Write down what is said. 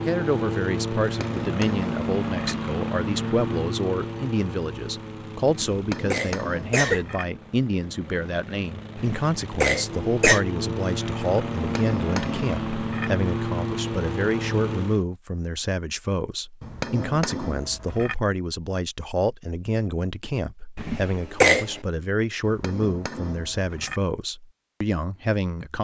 Scattered over various parts of the Dominion of Old Mexico are these pueblos, or Indian villages, called so because they are inhabited by Indians who bear that name. In consequence, the whole party was obliged to halt and again go into camp, having accomplished but a very short remove from their savage foes. Young, having accomplished